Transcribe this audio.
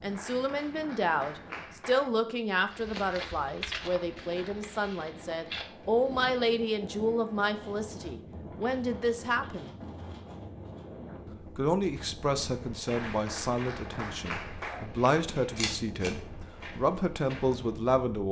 and Suleiman bin Daud, still looking after the butterflies where they played in the sunlight, said, "O my lady and jewel of my felicity, when did this happen?" Could only express her concern by silent attention, obliged her to be seated, rubbed her temples with lavender